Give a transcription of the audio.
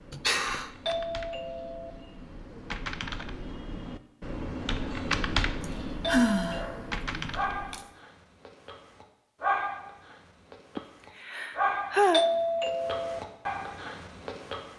(no speech)